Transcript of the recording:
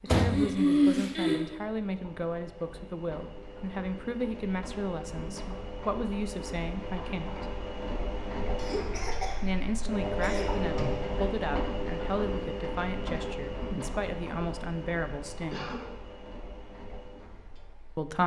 The terror of losing his bosom friend entirely made him go at his books with a will, and having proved that he could master the lessons, what was the use of saying, "I can't"? Nan instantly grasped the nettle, pulled it out, and held it with a defiant gesture, in spite of the almost unbearable sting.